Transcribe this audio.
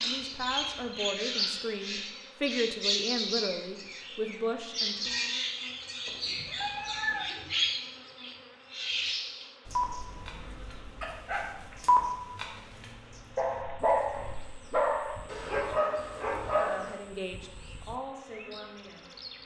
These paths are bordered and screened, figuratively and literally, with bush and trees. Had engaged all save one man.